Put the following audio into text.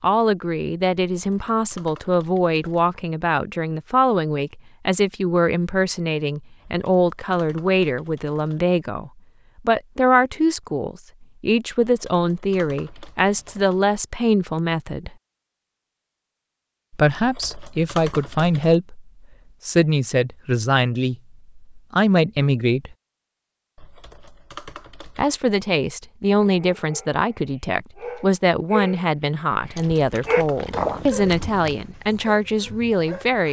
all agree that it is impossible to avoid walking about during the following week as if you were impersonating an old colored waiter with the lumbago. But there are two schools, each with its own theory as to the less painful method. Perhaps if I could find help, Sydney said resignedly, I might emigrate. As for the taste, the only difference that I could detect was that one had been hot and the other cold. He is an Italian and charges really very